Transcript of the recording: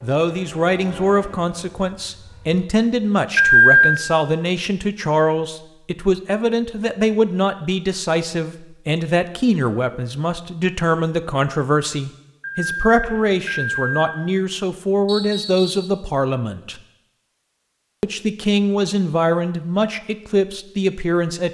Though these writings were of consequence, intended much to reconcile the nation to Charles, it was evident that they would not be decisive, and that keener weapons must determine the controversy. His preparations were not near so forward as those of the Parliament, which the king was environed, much eclipsed the appearance at